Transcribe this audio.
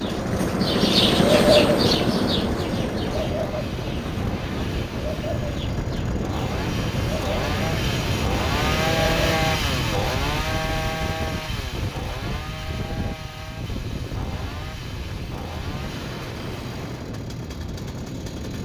(no speech)